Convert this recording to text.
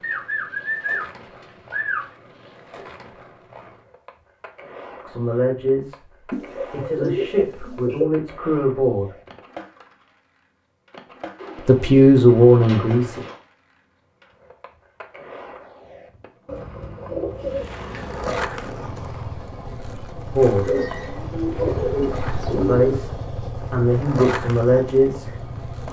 On the ledges, it is a ship with all its crew aboard. The pews are worn and greasy. Board, the base, and the books on the ledges